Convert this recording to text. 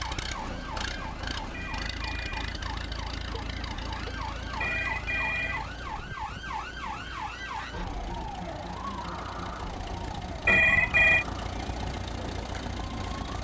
(no speech)